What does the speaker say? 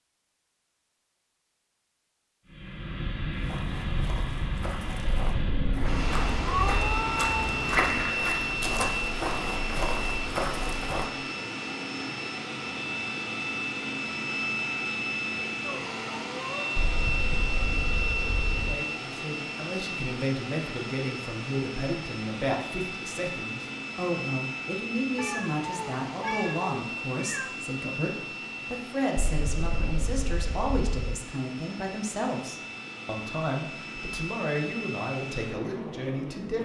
Unless you can invent a method of getting from here to Paddington in about 50 seconds. Oh well, if you need me so much as that, I'll go along, of course, said Gilbert. But Fred said his mother and sisters always did this kind of thing by themselves. On time, but tomorrow you and I will take a little journey to Devon.